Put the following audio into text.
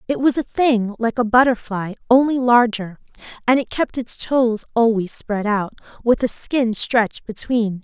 It was a thing like a butterfly, only larger, and it kept its toes always spread out, with a skin stretched between.